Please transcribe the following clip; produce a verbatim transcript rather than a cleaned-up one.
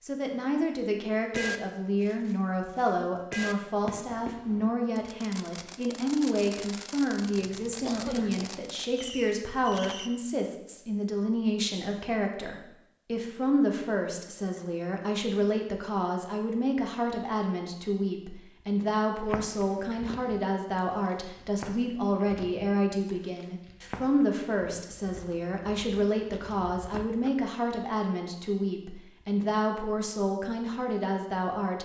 so that neither do the characters of Lear nor Othello, nor Falstaff, nor yet Hamlet, in any way confirm the existing opinion that Shakespeare's power consists in the delineation of character. "If from the first," says Lear, "I should relate the cause, I would make a heart of adamant to weep, and thou, poor soul, kind-hearted as thou art, dost weep already ere I do begin. If from the first," says Lear, "I should relate the cause, I would make a heart of adamant to weep, and thou, poor soul, kind-hearted as thou art,